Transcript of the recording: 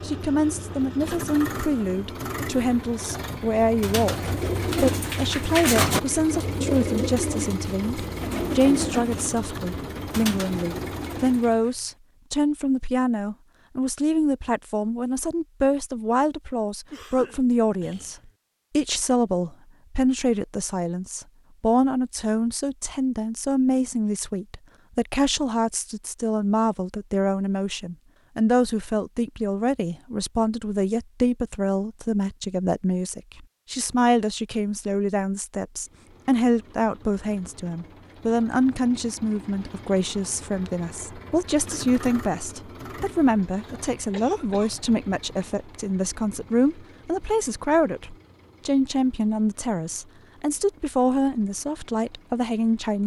She commenced the magnificent prelude to Handel's Where'er You Walk, but as she played it, her sense of truth and justice intervened. Jane struck it softly, lingeringly, then rose, turned from the piano, and was leaving the platform when a sudden burst of wild applause broke from the audience. Each syllable penetrated the silence, borne on a tone so tender and so amazingly sweet, that casual hearts stood still and marvelled at their own emotion, and those who felt deeply already responded with a yet deeper thrill to the magic of that music. She smiled as she came slowly down the steps, and held out both hands to him, with an unconscious movement of gracious friendliness. Well, just as you think best. But remember, it takes a lot of voice to make much effect in this concert room, and the place is crowded. Jane championed on the terrace, and stood before her in the soft light of the hanging Chinese